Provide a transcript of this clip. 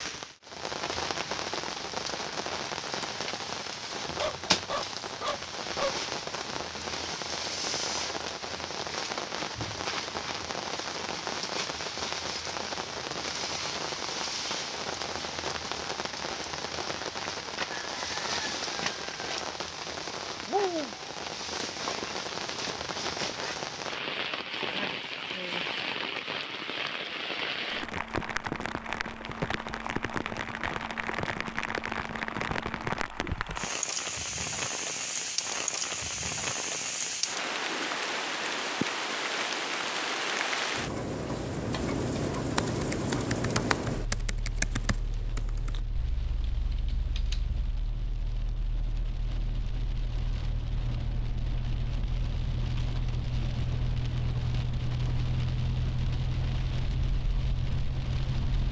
(no speech)